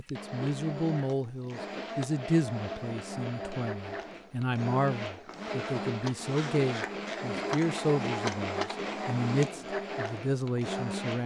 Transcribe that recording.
with its miserable molehills is a dismal place in the twilight, and I marvel that they can be so gay as dear soldiers of ours in the midst of the desolation surrounding